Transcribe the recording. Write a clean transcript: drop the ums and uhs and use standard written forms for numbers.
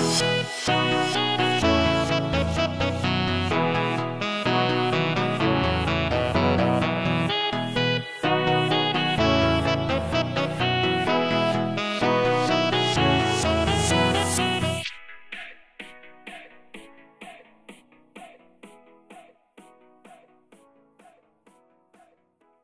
(no speech)